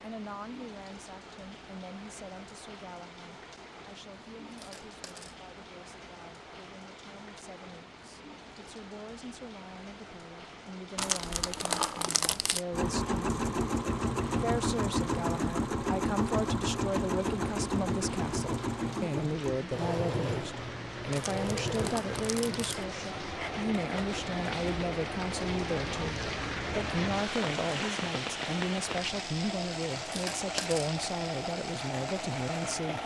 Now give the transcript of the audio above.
And anon he ransacked him, and then he said unto Sir Galahad, I shall heal him of his wound by the grace of God, within the term of 7 weeks. But Sir Bors and Sir Lionel departed, and within a while they came to Cornwall, where was King. Fair sir, said Galahad, I come for to destroy the wicked custom of this castle, and in the word that I recognized. And if I understood that it were your discretion, you may understand I would never counsel you thereto. But King Arthur and all his knights, and in especial King Guinevere, made such dole and sorrow that it was marvel to hear and see.